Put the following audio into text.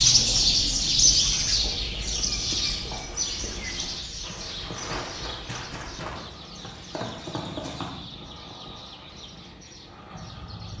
(no speech)